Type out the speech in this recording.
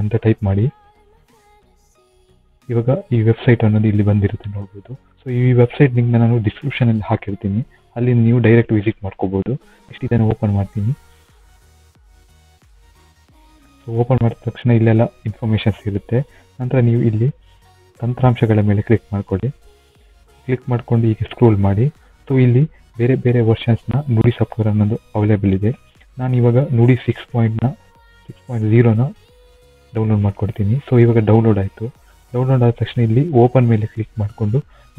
ಅಂತ ಟೈಪ್ ಮಾಡಿ. ಇವಾಗ ಈ ವೆಬ್ಸೈಟ್ ಅನ್ನೋದು ಇಲ್ಲಿ ಬಂದಿರುತ್ತೆ ನೋಡ್ಬೋದು. ಸೊ ಈ ವೆಬ್ಸೈಟ್ ಲಿಂಕ್ನ ನಾನು ಡಿಸ್ಕ್ರಿಪ್ಷನಲ್ಲಿ ಹಾಕಿರ್ತೀನಿ, ಅಲ್ಲಿ ನೀವು ಡೈರೆಕ್ಟ್ ವಿಸಿಟ್ ಮಾಡ್ಕೋಬೋದು. ನೆಕ್ಸ್ಟ್ ಇದನ್ನು ಓಪನ್ ಮಾಡ್ತೀನಿ. ಸೊ ಓಪನ್ ಮಾಡಿದ ತಕ್ಷಣ ಇಲ್ಲೆಲ್ಲ ಇನ್ಫಾರ್ಮೇಷನ್ಸ್ ಇರುತ್ತೆ. ನಂತರ ನೀವು ಇಲ್ಲಿ ತಂತ್ರಾಂಶಗಳ ಮೇಲೆ ಕ್ಲಿಕ್ ಮಾಡಿಕೊಳ್ಳಿ. ಕ್ಲಿಕ್ ಮಾಡಿಕೊಂಡು ಈಗ ಸ್ಕ್ರೋಲ್ ಮಾಡಿ. ಸೊ ಇಲ್ಲಿ ಬೇರೆ ಬೇರೆ ವರ್ಷನ್ಸ್ನ ನುಡಿ ಸಾಫ್ಟ್ವೇರ್ ಅನ್ನೋದು ಅವೈಲೇಬಲ್ ಇದೆ. ನಾನು ಇವಾಗ ನುಡಿ 6.0ನ ಡೌನ್ಲೋಡ್ ಮಾಡ್ಕೊಡ್ತೀನಿ. ಸೊ ಇವಾಗ ಡೌನ್ಲೋಡ್ ಆಯಿತು. ಡೌನ್ಲೋಡ್ ಆದ ತಕ್ಷಣ ಇಲ್ಲಿ ಓಪನ್ ಮೇಲೆ ಕ್ಲಿಕ್ ಮಾಡಿಕೊಂಡು